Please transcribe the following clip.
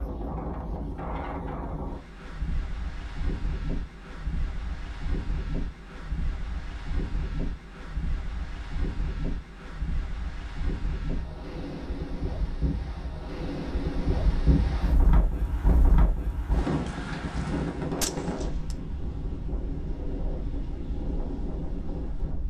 (no speech)